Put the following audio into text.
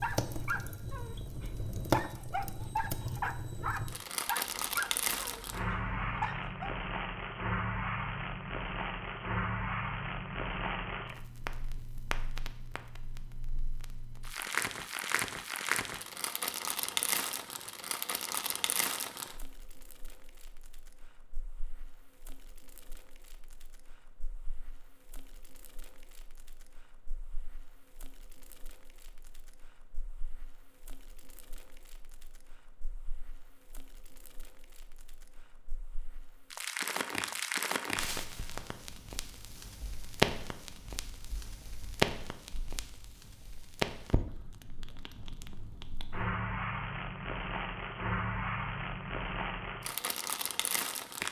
(no speech)